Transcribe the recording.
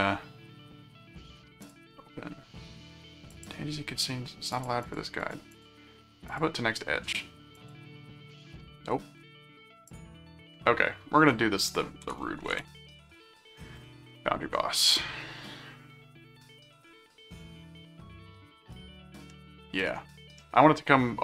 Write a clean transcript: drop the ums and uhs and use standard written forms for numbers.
Open. Dandy's cutscenes. It's not allowed for this guide. How about to next edge? Nope. Okay, we're gonna do this the rude way. Boundary boss. Yeah. I want it to come